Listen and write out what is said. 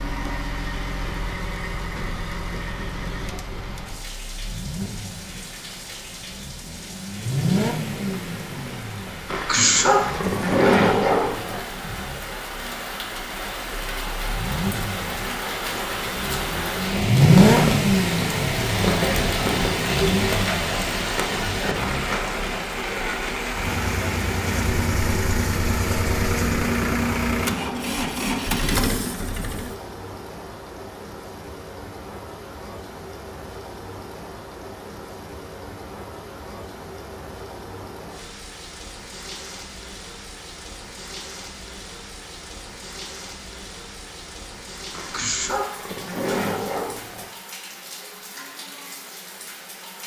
(no speech)